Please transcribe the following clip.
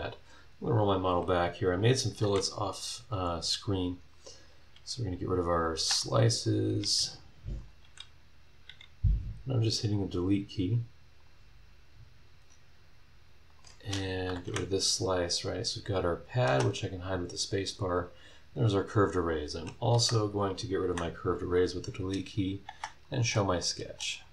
I'm going to roll my model back here. I made some fillets off screen. So we're going to get rid of our slices. And I'm just hitting the delete key. And get rid of this slice, right? So we've got our pad, which I can hide with the space bar. There's our curved arrays. I'm also going to get rid of my curved arrays with the delete key and show my sketch.